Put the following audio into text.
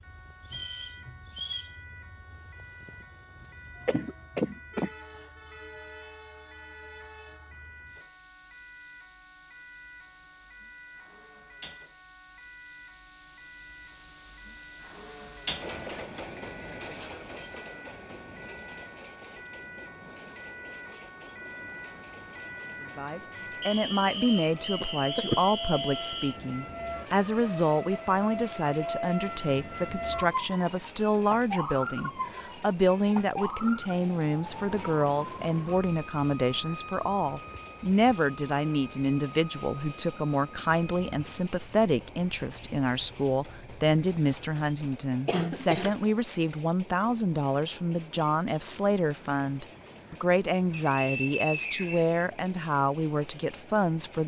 Advice, and it might be made to apply to all public speaking. As a result, we finally decided to undertake the construction of a still larger building, a building that would contain rooms for the girls and boarding accommodations for all. Never did I meet an individual who took a more kindly and sympathetic interest in our school than did Mr. Huntington. Second, we received $1,000 from the John F. Slater Fund. Great anxiety as to where and how we were to get funds for